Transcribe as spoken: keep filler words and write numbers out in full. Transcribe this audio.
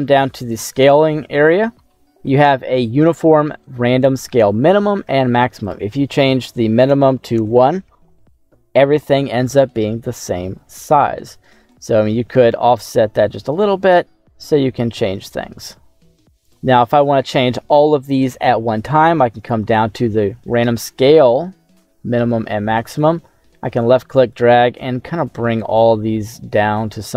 Down to the scaling area, you have a uniform random scale minimum and maximum. If you change the minimum to one, everything ends up being the same size. So you could offset that just a little bit so you can change things. Now, if I want to change all of these at one time, I can come down to the random scale minimum and maximum. I can left click, drag, and kind of bring all these down to some